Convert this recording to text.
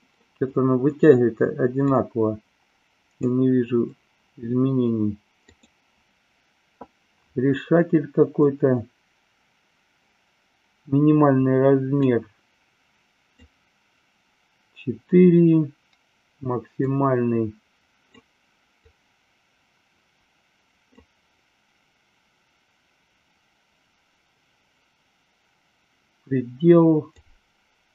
Что-то оно вытягивает одинаково. Я не вижу изменений. Решатель какой-то. Минимальный размер 4. Максимальный 5. Предел